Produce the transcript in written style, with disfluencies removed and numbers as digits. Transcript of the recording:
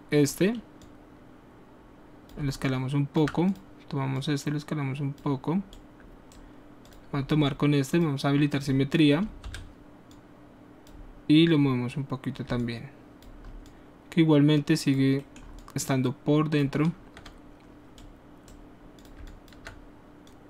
lo escalamos un poco, tomamos lo escalamos un poco, vamos a tomar con vamos a habilitar simetría y lo movemos un poquito también, que igualmente sigue estando por dentro.